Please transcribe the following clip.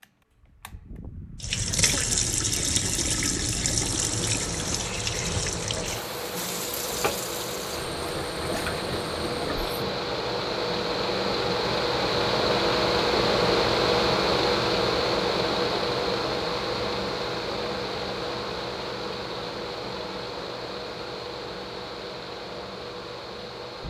(no speech)